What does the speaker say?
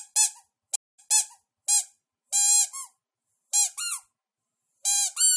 (no speech)